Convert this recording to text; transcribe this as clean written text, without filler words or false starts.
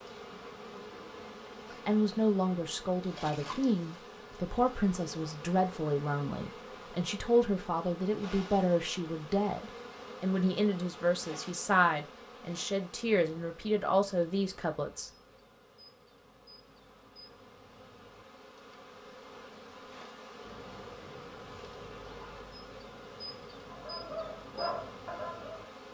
and was no longer scolded by the queen, the poor princess was dreadfully lonely, and she told her father that it would be better if she were dead. And when he ended his verses, he sighed and shed tears and repeated also these couplets.